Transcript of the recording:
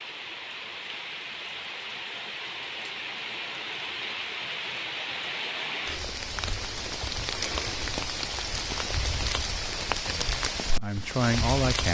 I'm trying all I can.